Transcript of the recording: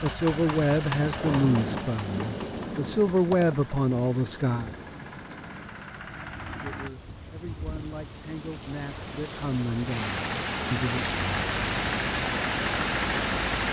The silver web has the moon spun, the silver web upon all the sky. Whither every one like tangled gnats that hum and glide into the sky.